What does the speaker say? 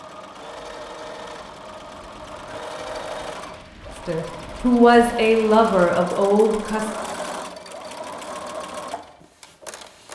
Who was a lover of old customs.